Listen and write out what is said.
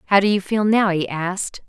"How do you feel now?" he asked.